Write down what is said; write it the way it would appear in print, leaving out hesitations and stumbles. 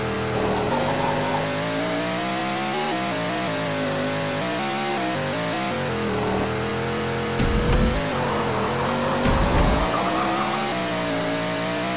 (no speech)